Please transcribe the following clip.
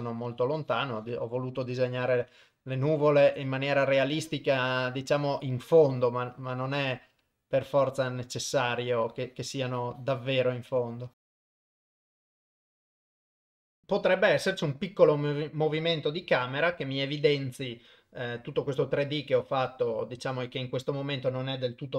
non molto lontano, ho voluto disegnare le nuvole in maniera realistica, diciamo in fondo, ma non è per forza necessario che siano davvero in fondo. Potrebbe esserci un piccolo movimento di camera che mi evidenzi tutto questo 3D che ho fatto, diciamo che in questo momento non è del tutto